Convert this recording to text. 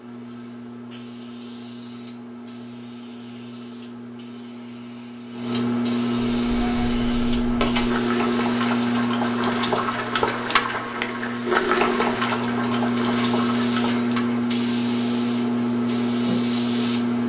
(no speech)